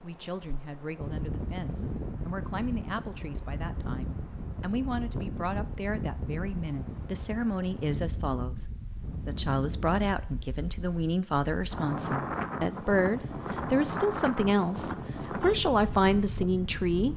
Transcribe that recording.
We children had wriggled under the fence and were climbing the apple trees by that time, and we wanted to be brought up there that very minute. The ceremony is as follows. The child is brought out and given to the weaning father or sponsor. Bird, there is still something else. Where shall I find the singing tree?